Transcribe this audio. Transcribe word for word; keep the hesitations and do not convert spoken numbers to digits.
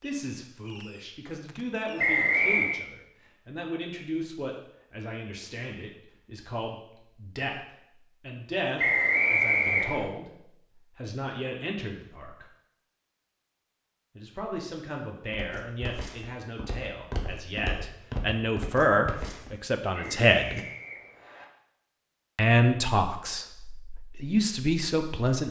This is foolish, because to do that would be to kill each other, and that would introduce what, as I understand it, is called death. And death, as I've been told, has not yet entered the Ark. It is probably some kind of a bear, and yet it has no tail, as yet, and no fur, except on its head. And talks. It used to be so pleasant